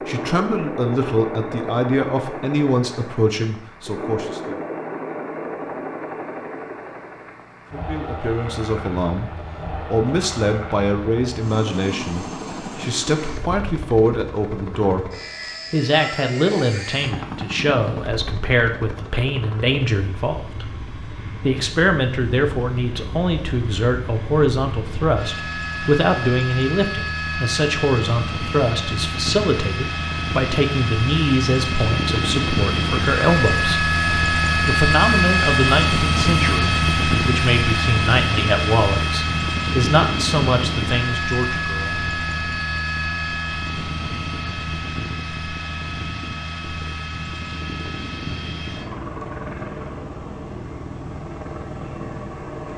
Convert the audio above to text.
She trembled a little at the idea of anyone's approaching so cautiously. Trivial appearances of alarm, or misled by a raised imagination, she stepped quietly forward and opened the door. His act had little entertainment to show as compared with the pain and danger involved. The experimenter therefore needs only to exert a horizontal thrust without doing any lifting, as such horizontal thrust is facilitated by taking the knees as points of support for her elbows. The phenomenon of the 19th century, which may be seen nightly at Wallace, is not so much the famous Georgia girl.